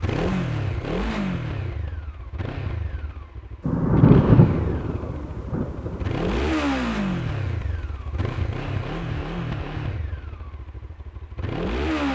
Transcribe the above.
(no speech)